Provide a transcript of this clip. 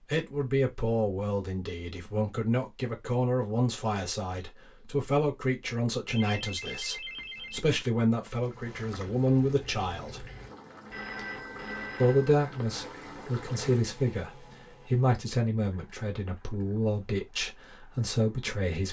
It would be a poor world indeed if one could not give a corner of one's fireside to a fellow creature on such a night as this, especially when that fellow creature is a woman with a child." For the darkness would conceal his figure, he might at any moment tread in a pool or ditch, and so betray his